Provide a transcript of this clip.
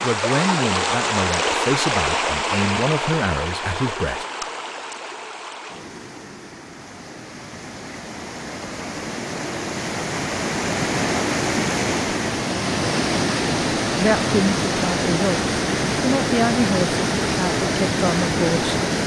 but Gwen will at that moment face about and aim one of her arrows at his breast. About 2 minutes to the horse. We're not the only horses that can't protect on the horse.